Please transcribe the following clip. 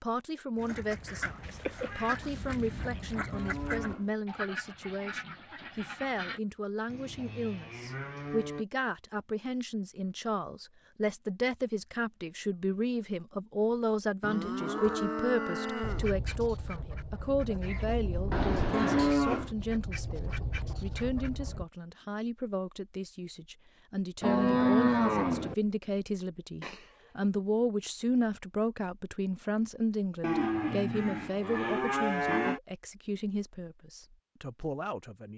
partly from want of exercise, partly from reflections on his present melancholy situation, he fell into a languishing illness, which begat apprehensions in Charles lest the death of his captive should bereave him of all those advantages which he purposed to extort from him. Accordingly, Baliol, who evinced a soft and gentle spirit, returned into Scotland highly provoked at this usage, and determined at all hazards to vindicate his liberty, and the war which soon after broke out between France and England gave him a favourable opportunity of executing his purpose. To pull out of an